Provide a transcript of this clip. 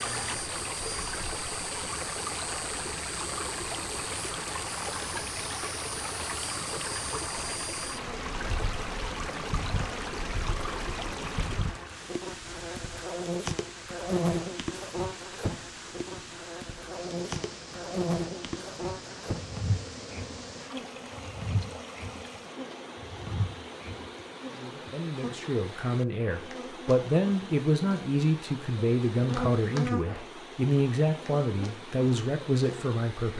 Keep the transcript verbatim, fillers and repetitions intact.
Of common air, but then it was not easy to convey the gunpowder into it in the exact quantity that was requisite for my purpose.